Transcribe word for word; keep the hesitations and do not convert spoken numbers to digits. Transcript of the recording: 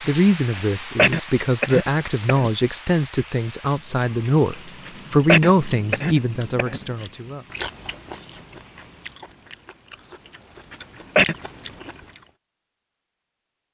The reason of this is because the act of knowledge extends to things outside the knower, for we know things even that are external to us.